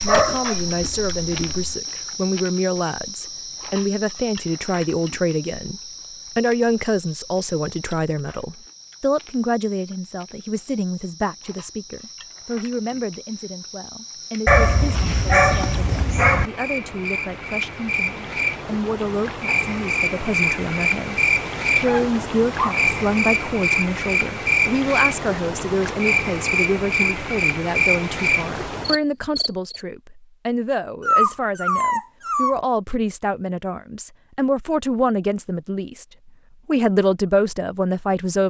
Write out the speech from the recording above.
Mark Collins and I served under de Brissac when we were mere lads, and we have a fancy to try the old trade again. And our young cousins also want to try their mettle." Philip congratulated himself that he was sitting with his back to the speaker, for he remembered the incident well, and it was his uncle who started it. The other two looked like fresh countrymen, and wore the low caps used by the peasantry on their heads, carrying steel caps slung by cords from their shoulders. "We will ask our host if there is any place where the river can be forded without going too far. We're in the constable's troop, and though, as far as I know, we were all pretty stout men-at-arms, and were 4 to 1 against them at least, we had little to boast of when the fight was over.